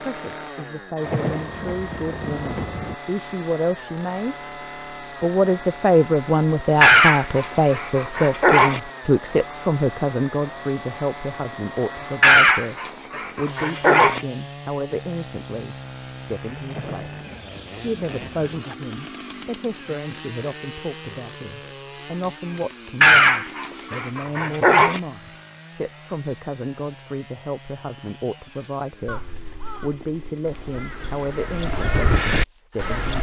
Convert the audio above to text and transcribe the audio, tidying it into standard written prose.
Preface is the favour of any true good woman. Is she what else she may? Or what is the favour of one without heart or faith or self-giving, to accept from her cousin Godfrey the help her husband ought to provide her? Would be she again, however innocently, step into his place? He had never spoken to him, but Hesper and she had often talked about her, and often watched him ride. Was a man more to her mind, except from her cousin Godfrey the help her husband ought to provide her, would be to let him, however innocently, step into his